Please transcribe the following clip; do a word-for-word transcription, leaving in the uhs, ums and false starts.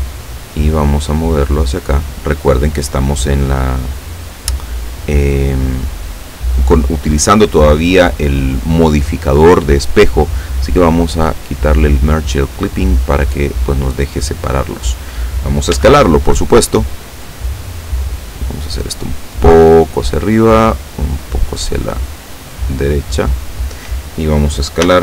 y vamos a moverlo hacia acá. Recuerden que estamos en la eh, con, utilizando todavía el modificador de espejo, así que vamos a quitarle el merge el clipping para que pues nos deje separarlos. Vamos a escalarlo, por supuesto. Vamos a hacer esto un poco hacia arriba, un poco hacia la derecha, y vamos a escalar